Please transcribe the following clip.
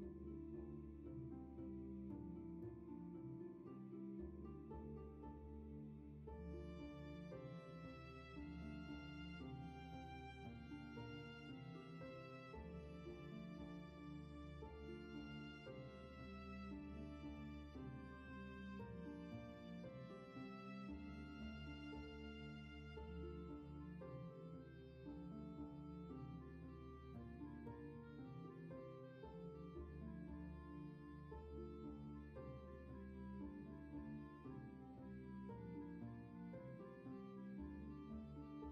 (no speech)